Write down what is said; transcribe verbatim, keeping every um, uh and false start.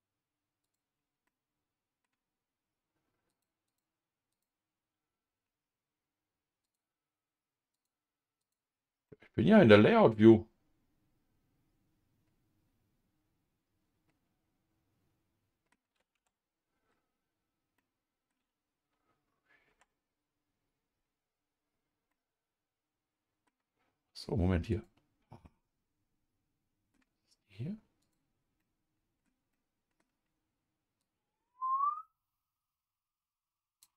Ich bin ja in der Layout View. So, Moment hier. Hier.